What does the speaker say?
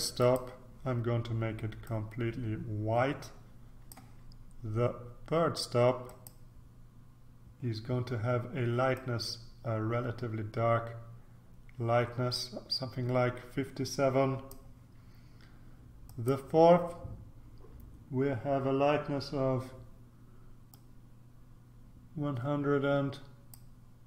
desktop, I'm going to make it completely white. The third stop is going to have a lightness, a relatively dark lightness, something like 57. The fourth, we have a lightness of 100 and